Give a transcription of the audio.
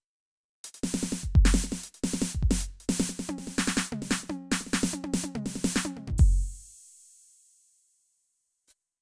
(no speech)